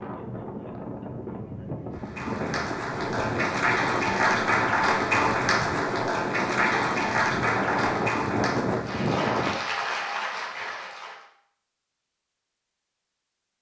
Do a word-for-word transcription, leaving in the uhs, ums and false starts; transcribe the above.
(no speech)